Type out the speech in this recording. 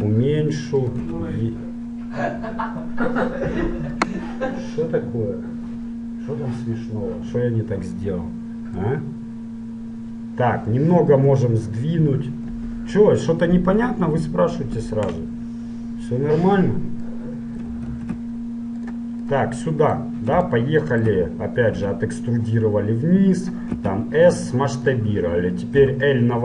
Уменьшу. Что такое? Что там смешного? Что я не так сделал? А? Так, немного можем сдвинуть. Что, что-то непонятно? Вы спрашиваете сразу. Все нормально? Так, сюда, да, поехали, опять же, отэкструдировали вниз, там S смасштабировали, теперь L на